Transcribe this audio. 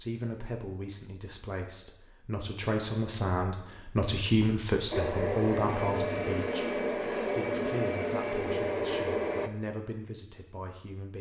Not even a pebble recently displaced, not a trace on the sand, not a human footstep on all that part of the beach. It was clear that that portion of the shore had never been visited by a human being.